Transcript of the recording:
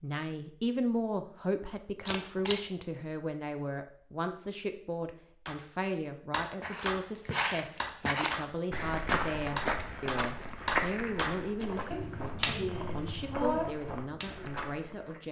Nay, even more hope had become fruition to her when they were once a shipboard, and failure right at the doors of success made it doubly hard to bear. Mary was not even looking at the creature. On shipboard there is another and greater object.